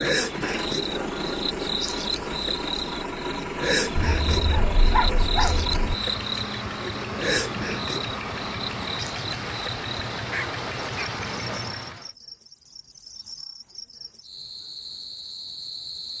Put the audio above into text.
(no speech)